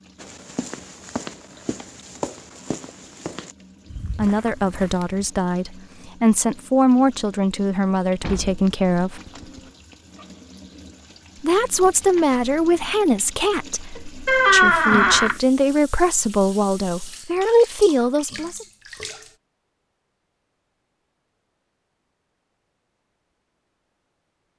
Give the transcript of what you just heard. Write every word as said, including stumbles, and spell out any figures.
Another of her daughters died and sent four more children to her mother to be taken care of. "That's what's the matter with Hannah's cat," cheerfully chipped in the irrepressible Waldo. "Verily feel those blessed..."